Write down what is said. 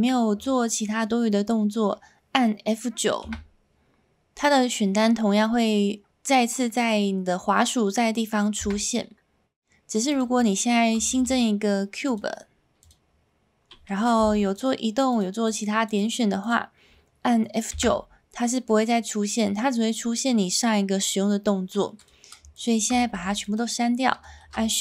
没有做其他多余的动作，按 F9， 它的选单同样会再次在你的滑鼠在的地方出现。只是如果你现在新增一个 Cube， 然后有做移动，有做其他点选的话，按 F9， 它是不会再出现，它只会出现你上一个使用的动作。所以现在把它全部都删掉，按